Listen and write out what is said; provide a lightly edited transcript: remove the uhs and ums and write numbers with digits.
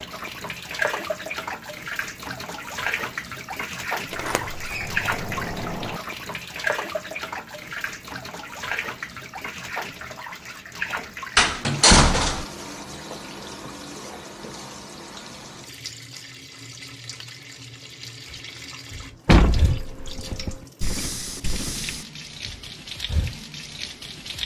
(no speech)